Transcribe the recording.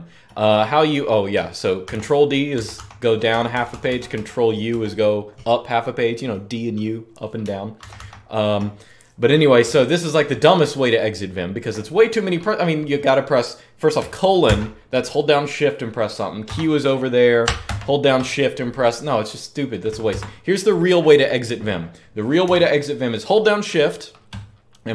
So Control D is go down half a page. Control U is go up half a page. You know, D and U, up and down. But anyway, so this is like the dumbest way to exit Vim because it's way too many. I mean, you gotta press, first off, colon, that's hold down shift and press something. Q is over there, hold down shift and press. No, it's just stupid. That's a waste. Here's the real way to exit Vim. The real way to exit Vim is hold down shift